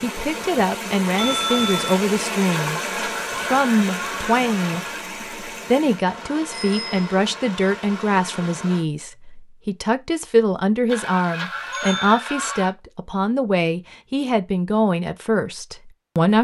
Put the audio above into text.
He picked it up and ran his fingers over the string. Trum, twang. Then he got to his feet and brushed the dirt and grass from his knees. He tucked his fiddle under his arm, and off he stepped upon the way he had been going at first. One